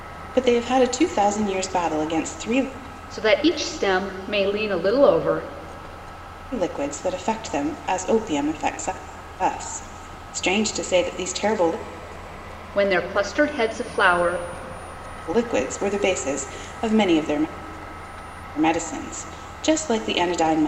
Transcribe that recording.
But they have had a 2,000 years battle against 3 so that each stem may lean a little over liquids that affect them as opium affects us. Strange to say that these terrible when their clustered heads of flower liquids were the basis of many of their medicines, just like the anodyne